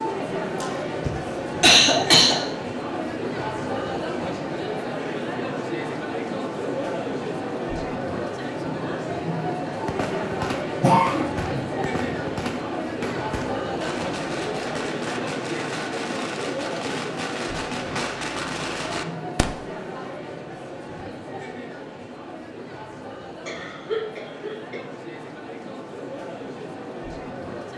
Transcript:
(no speech)